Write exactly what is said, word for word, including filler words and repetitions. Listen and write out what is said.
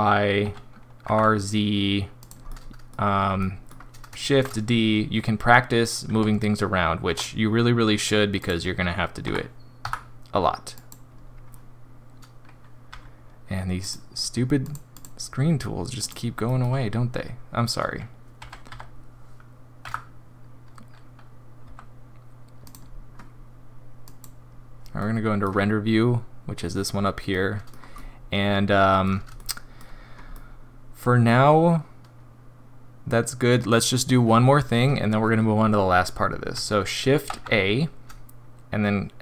I R Z um, Shift D. You can practice moving things around, which you really, really should, because you're going to have to do it a lot. And these stupid screen tools just keep going away, don't they? I'm sorry. We're going to go into render view, which is this one up here. And um, for now, that's good. Let's just do one more thing, and then we're going to move on to the last part of this. So Shift A, and then